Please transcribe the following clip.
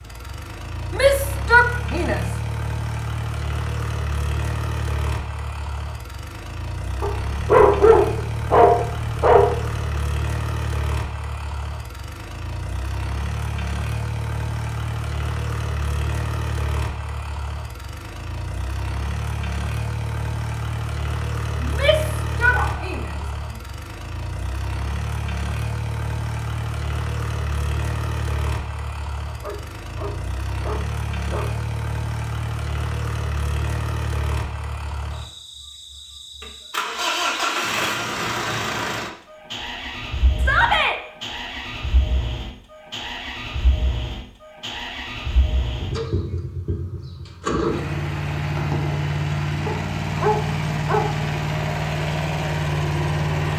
Mr. Penis!